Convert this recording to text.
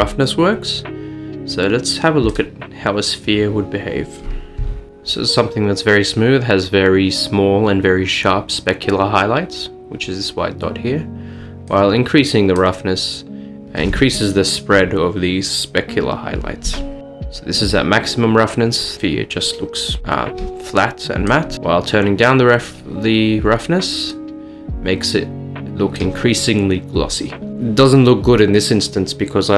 roughness works. So let's have a look at how a sphere would behave. So something that's very smooth has very small and very sharp specular highlights, which is this white dot here, while increasing the roughness increases the spread of these specular highlights. So this is at maximum roughness. Sphere just looks flat and matte, while turning down the roughness makes it look increasingly glossy. It doesn't look good in this instance because I